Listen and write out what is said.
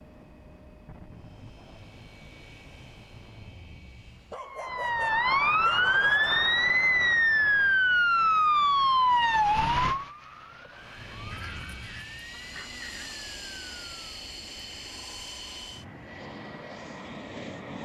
(no speech)